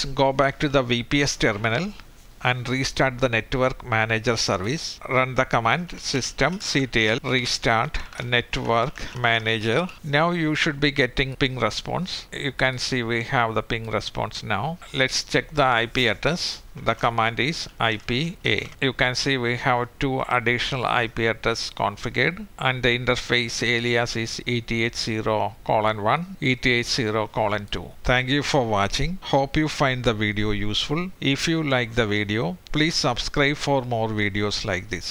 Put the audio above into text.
go back to the VPS terminal and restart the network manager service. Run the command systemctl restart network manager. Now you should be getting ping response. You can see we have the ping response now. Let's check the IP address. The command is IPA. You can see we have 2 additional IP address configured, and the interface alias is ETH0:1, ETH0:2. Thank you for watching. Hope you find the video useful. If you like the video, please subscribe for more videos like this.